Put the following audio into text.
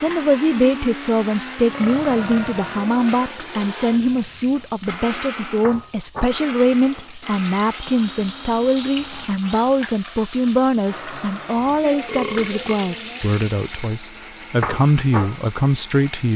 When the wazir bade his servants take Nur al-Din to the hammam bath and send him a suit of the best of his own, a special raiment and napkins and towelry and bowls and perfume burners and all else that was required. Blurted out twice. I've come straight to you.